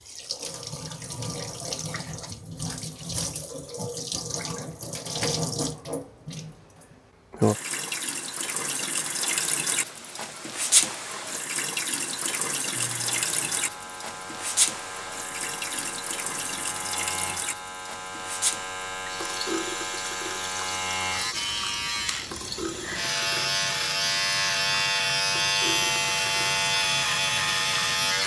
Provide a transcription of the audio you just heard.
So.